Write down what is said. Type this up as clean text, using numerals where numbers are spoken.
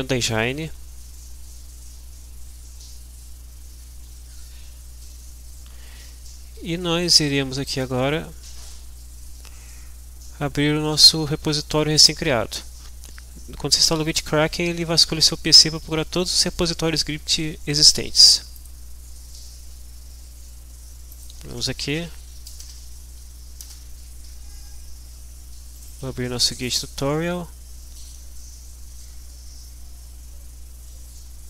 Tem shine. E nós iremos aqui agora abrir o nosso repositório recém-criado. Quando você instala o Git Kraken, ele vai escolher seu PC para procurar todos os repositórios script existentes. Vamos aqui. Vou abrir nosso Git Tutorial.